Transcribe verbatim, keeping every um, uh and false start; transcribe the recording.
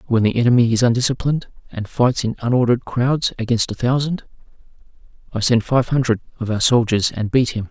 When the enemy is undisciplined and fights in unordered crowds against a thousand, I send five hundred of our soldiers and beat him.